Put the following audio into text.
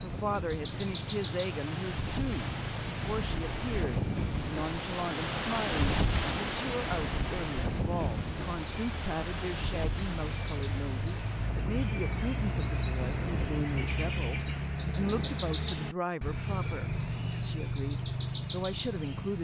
Her father had finished his egg and hers too, before she appeared, as nonchalant and smiling as if she were out the earliest of all. Constance patted their shaggy, mouse-coloured noses, made the acquaintance of the boy, whose name was Beppo, and looked about for the driver proper. She agreed, though I should have included